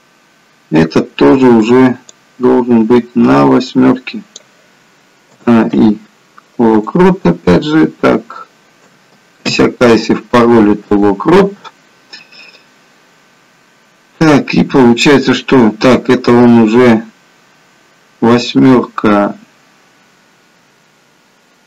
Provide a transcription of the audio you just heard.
Этот тоже уже должен быть на 8. И локрут опять же. Так. Если в пароле, то локрут. Так, и получается, что так, это он уже 8.